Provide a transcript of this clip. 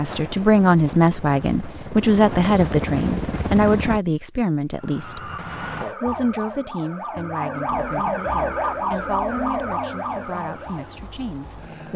master to bring on his mess wagon, which was at the head of the train, and I would try the experiment at least. Wilson drove the team and wagon to the brink of the hill, and following my directions he brought out some extra chains,